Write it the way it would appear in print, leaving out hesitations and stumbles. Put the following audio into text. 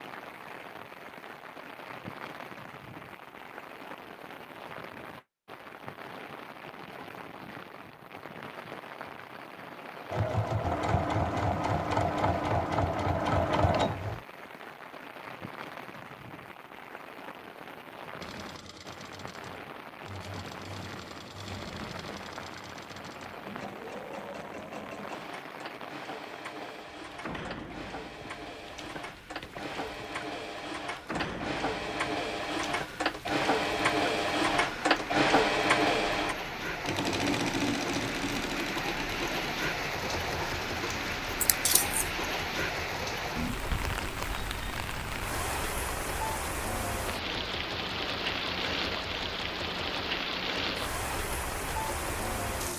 (no speech)